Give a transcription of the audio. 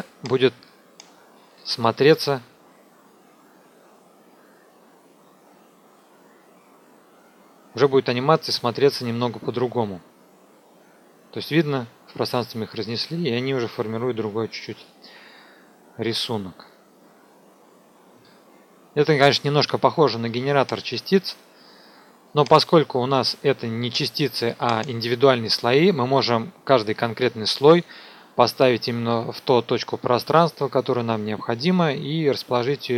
будет смотреться уже будет анимация смотреться немного по-другому. То есть видно, в пространстве мы их разнесли, и они уже формируют другой чуть-чуть рисунок. Это, конечно, немножко похоже на генератор частиц, но поскольку у нас это не частицы, а индивидуальные слои, мы можем каждый конкретный слой поставить именно в ту точку пространства, которая нам необходима, и расположить ее